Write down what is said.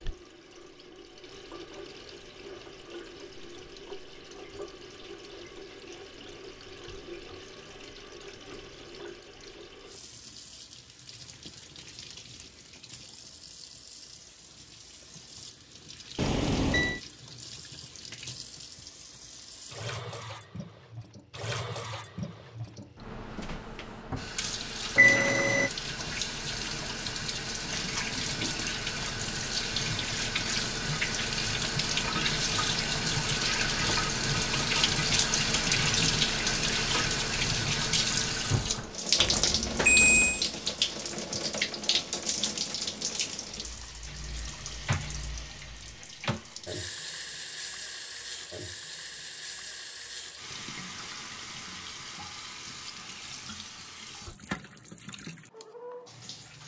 (no speech)